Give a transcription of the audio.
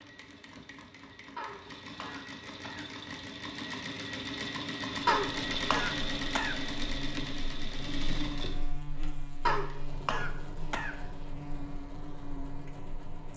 (no speech)